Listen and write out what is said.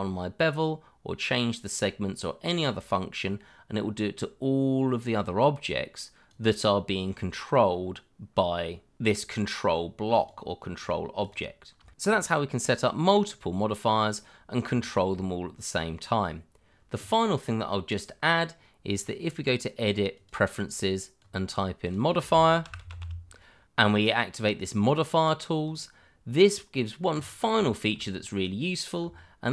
on my bevel or change the segments or any other function, and it will do it to all of the other objects that are being controlled by this control block or control object. So that's how we can set up multiple modifiers and control them all at the same time. The final thing that I'll just add is that if we go to Edit, Preferences, and type in Modifier, and we activate this Modifier Tools, this gives one final feature that's really useful, and